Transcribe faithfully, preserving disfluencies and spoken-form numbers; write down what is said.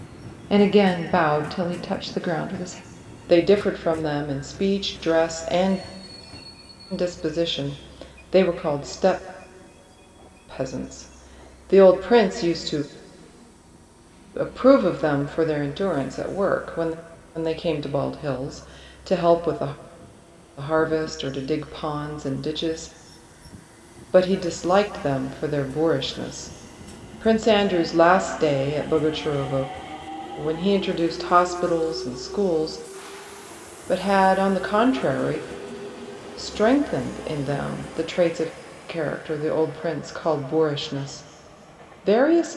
and again bowed till he touched the ground with his head. They differed from them in speech, dress, and disposition. They were called steppe peasants. The old prince used to approve of them for their endurance at work when, when they came to Bald Hills to help with the harvest or to dig ponds and ditches, but he disliked them for their boorishness. Prince Andrew's last day at Bogucharovo, when he introduced hospitals and schools, but had, on the contrary, strengthened in them the traits of character the old prince called boorishness. Various